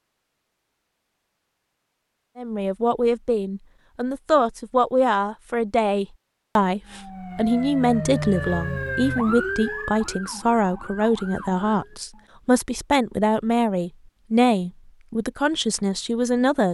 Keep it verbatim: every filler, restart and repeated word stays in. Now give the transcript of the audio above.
memory of what we have been, and the thought of what we are for a day. Life, and he knew men did live long, even with deep biting sorrow corroding at their hearts, must be spent without Mary, nay, with the consciousness she was another's.